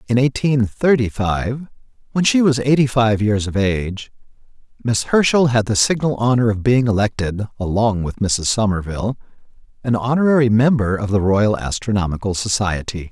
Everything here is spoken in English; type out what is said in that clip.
In 1835, when she was 85 years of age, Miss Herschel had the signal honor of being elected, along with Mrs. Somerville, an honorary member of the Royal Astronomical Society.